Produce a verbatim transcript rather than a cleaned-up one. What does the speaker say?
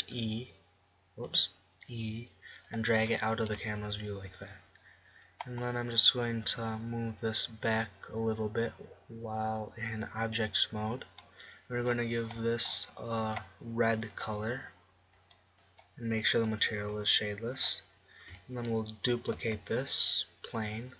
E, whoops, E, and drag it out of the camera's view like that. And then I'm just going to move this back a little bit while in object mode. We're going to give this a red color and make sure the material is shadeless. And then we'll duplicate this plane